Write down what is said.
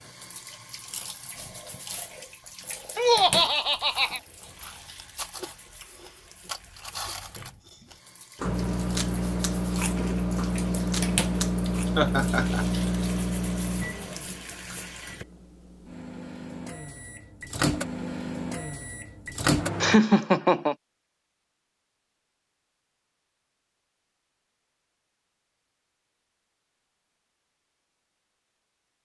(no speech)